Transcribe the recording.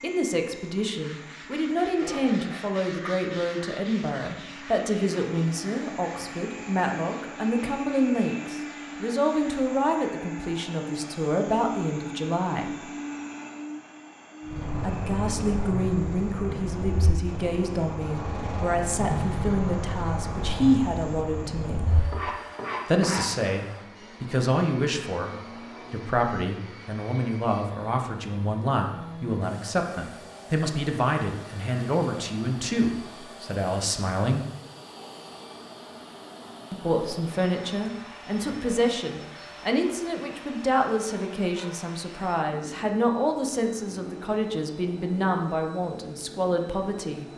In this expedition, we did not intend to follow the Great Road to Edinburgh, but to visit Windsor, Oxford, Matlock and the Cumberland Lakes, resolving to arrive at the completion of this tour about the end of July. A ghastly grin wrinkled his lips as he gazed on me, where I sat fulfilling the task which he had allotted to me. That is to say, because all you wish for, your property and the woman you love, are offered you in one lot, you will not accept them. They must be divided and handed over to you in two, said Alice, smiling. Bought some furniture and took possession, an incident which would doubtless have occasioned some surprise, had not all the senses of the cottagers been benumbed by want and squalid poverty.